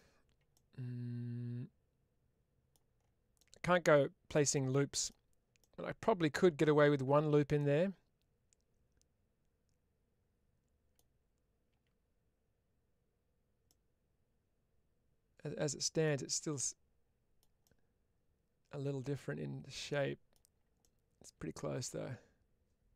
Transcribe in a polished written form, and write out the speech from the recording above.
Can't go placing loops. And I probably could get away with one loop in there. As it stands, it's still a little different in the shape. It's pretty close though.